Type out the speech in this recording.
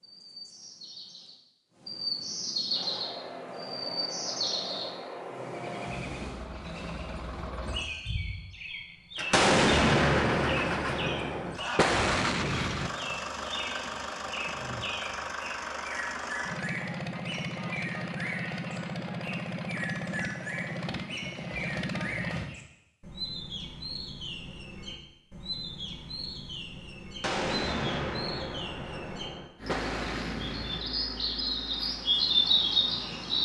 (no speech)